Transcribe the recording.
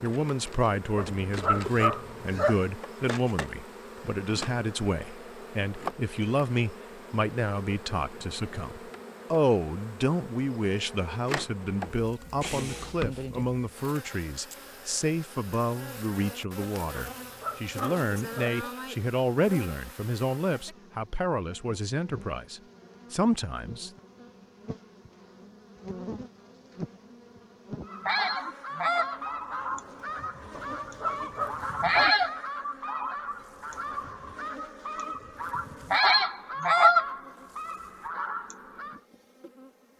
Your woman's pride towards me has been great and good and womanly, but it has had its way, and, if you love me, might now be taught to succumb. Oh, don't we wish the house had been built up on the cliff among the fir trees, safe above the reach of the water. She should learn, nay, she had already learned from his own lips, how perilous was his enterprise. Sometimes